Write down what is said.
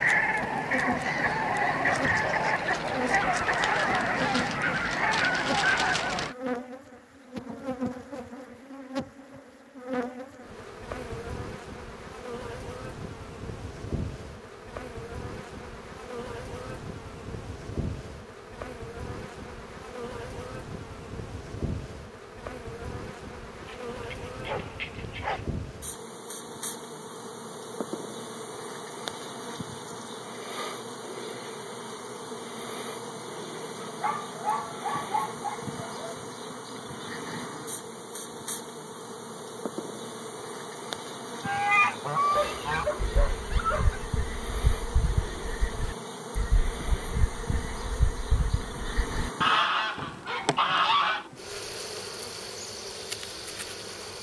(no speech)